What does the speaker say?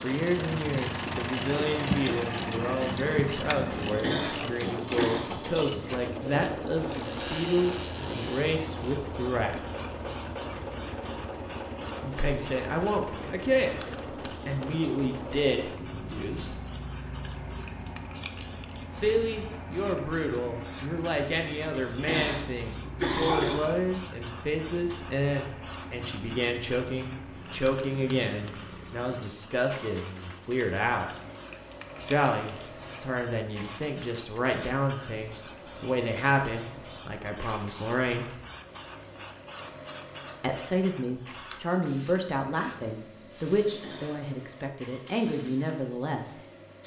For years and years, the Brazilian Beatles were all very proud to wear green clothes, coats like that of the Beatles embraced with grass. And Peg said, I won't, I can't, and immediately did use. Billy, you're brutal. You're like any other man thing. Cold-blooded and faithless and she began choking again, and I was disgusted and cleared out. Golly, it's harder than you'd think just to write down things the way they happen, like I promised Lorraine. At sight of me, Charming burst out laughing. The which, though I had expected it, angered me nevertheless.